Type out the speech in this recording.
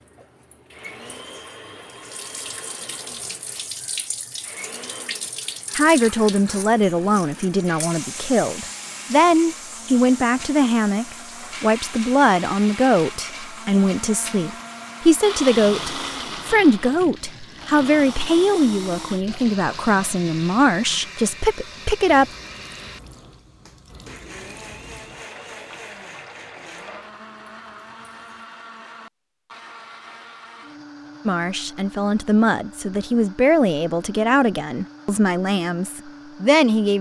Tiger told him to let it alone if he did not want to be killed. Then he went back to the hammock, wiped the blood on the goat, and went to sleep. He said to the goat, "Friend goat, how very pale you look when you think about crossing the marsh. Just pick it up." Marsh and fell into the mud so that he was barely able to get out again. "My lambs." Then he gave